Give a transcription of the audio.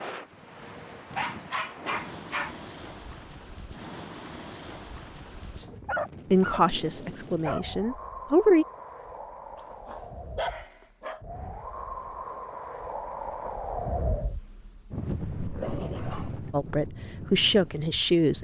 Incautious exclamation. Hurry! Culprit, who shook in his shoes